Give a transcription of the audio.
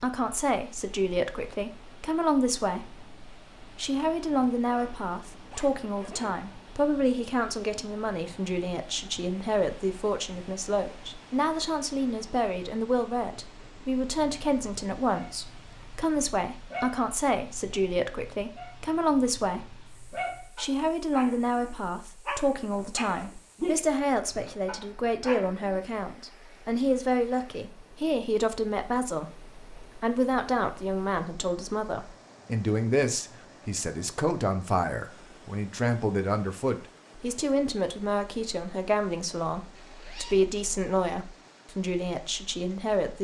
"I can't say," said Juliet quickly. "Come along this way." She hurried along the narrow path, talking all the time. Probably he counts on getting the money from Juliet should she inherit the fortune of Miss Loach. "Now that Aunt Selina is buried and the will read, we return to Kensington at once. Come this way." "I can't say," said Juliet quickly. "Come along this way." She hurried along the narrow path, talking all the time. Mr. Hale speculated a great deal on her account, and he is very lucky. Here he had often met Basil, and without doubt the young man had told his mother. In doing this, he set his coat on fire when he trampled it underfoot. "He's too intimate with Mariquita and her gambling salon to be a decent lawyer from Juliet should she inherit the